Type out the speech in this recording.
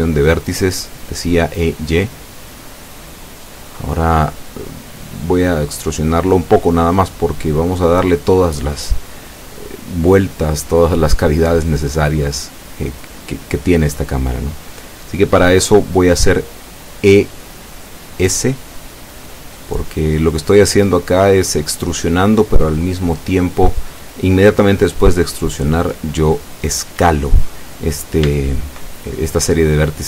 de vértices, decía EY. Ahora voy a extrusionarlo un poco nada más, porque vamos a darle todas las vueltas, todas las calidades necesarias que tiene esta cámara, ¿no? Así que para eso voy a hacer ES, porque lo que estoy haciendo acá es extrusionando, pero al mismo tiempo, inmediatamente después de extrusionar, yo escalo esta serie de vértices